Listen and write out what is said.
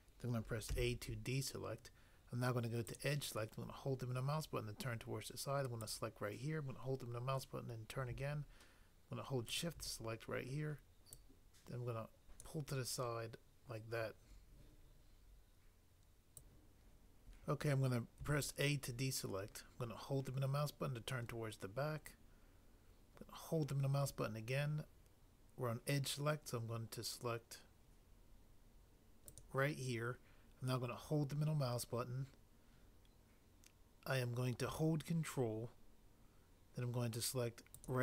Then I'm going to press A to deselect. I'm now going to go to edge select. I'm going to hold them in the mouse button and turn towards the side. I'm going to select right here. I'm going to hold them in the mouse button and turn again. I'm going to hold shift, select right here. Then I'm going to pull to the side like that. Okay, I'm going to press A to deselect. I'm going to hold them in the mouse button to turn towards the back. I'm going to hold them in the mouse button again. We're on edge select, so I'm going to select right here. I'm now going to hold the middle mouse button. I am going to hold control. Then I'm going to select